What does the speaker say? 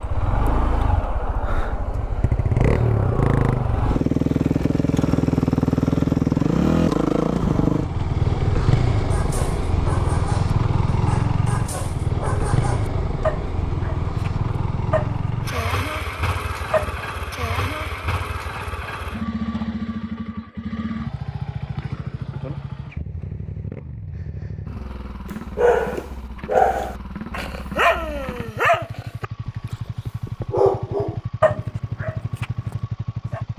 (no speech)